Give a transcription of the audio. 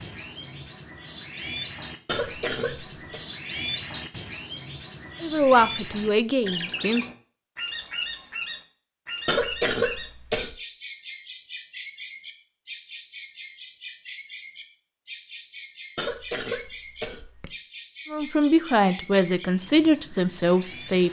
Never laugh at you again, seems. From behind, where they considered themselves safe.